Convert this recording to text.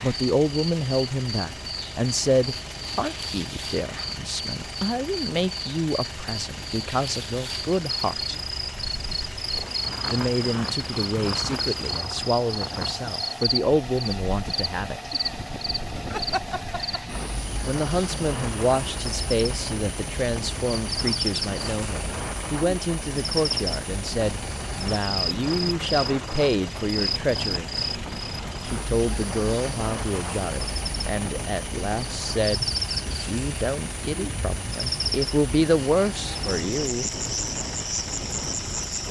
But the old woman held him back, and said, "Harkye, fair huntsman, I will make you a present because of your good heart." The maiden took it away secretly and swallowed it herself, for the old woman wanted to have it. When the huntsman had washed his face so that the transformed creatures might know him, he went into the courtyard and said, "Now you shall be paid for your treachery." She told the girl how he had got it, and at last said, "If you don't get it from him, it will be the worse for you."